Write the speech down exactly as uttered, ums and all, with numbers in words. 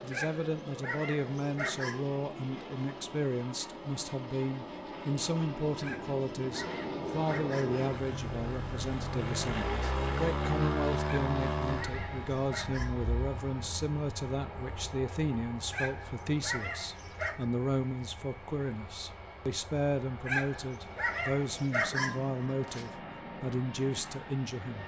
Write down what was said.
It is evident that a body of men so raw and inexperienced must have been, in some important qualities, far below the average of our representative assemblies. The great commonwealth beyond the Atlantic regards him with a reverence similar to that which the Athenians felt for Theseus and the Romans for Quirinus. They spared and promoted those whom some vile motive had induced to injure him.